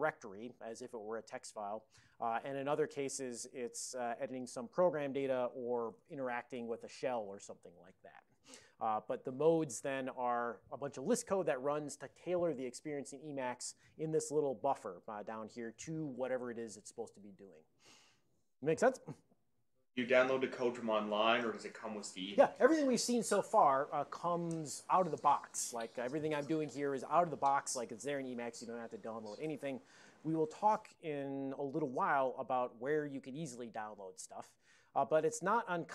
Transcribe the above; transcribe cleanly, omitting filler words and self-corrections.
directory as if it were a text file. And in other cases, it's editing some program data or interacting with a shell or something like that. But the modes then are a bunch of list code that runs to tailor the experience in Emacs in this little buffer down here to whatever it is it's supposed to be doing. Make sense? You download the code from online, or does it come with Steam? Yeah, everything we've seen so far comes out of the box. Like everything I'm doing here is out of the box, like it's there in Emacs. You don't have to download anything. We will talk in a little while about where you can easily download stuff, but it's not uncommon.